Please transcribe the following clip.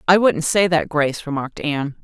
"I wouldn't say that, Grace," remarked Anne.